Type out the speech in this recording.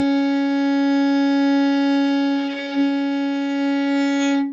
(no speech)